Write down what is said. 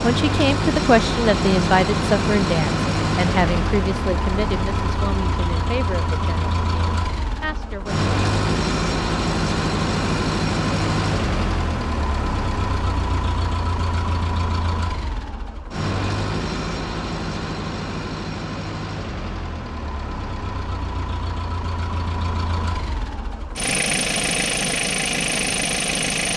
When she came to the question of the invited supper and dance, and having previously committed Mrs. Wilmington in favor of the general scheme, asked her what